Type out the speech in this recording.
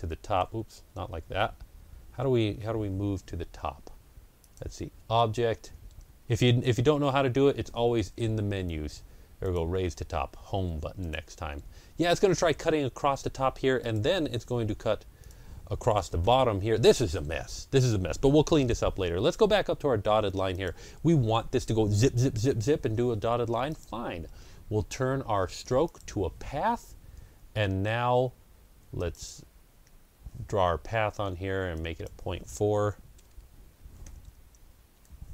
to the top. Oops, not like that. How do we move to the top? Let's see, object. If you don't know how to do it, it's always in the menus. There we go, raise to top, home button next time. Yeah, it's going to try cutting across the top here, and then it's going to cut across the bottom here. This is a mess. This is a mess, but we'll clean this up later. Let's go back up to our dotted line here. We want this to go zip, zip, zip, zip and do a dotted line. Fine. We'll turn our stroke to a path, and now let's draw our path on here and make it a 0.4.